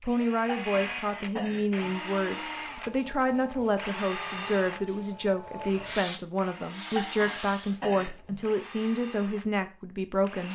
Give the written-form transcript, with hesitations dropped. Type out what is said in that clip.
Pony Rider boys caught the hidden meaning in the word, but they tried not to let their host observe that it was a joke at the expense of one of them. He was jerked back and forth until it seemed as though his neck would be broken.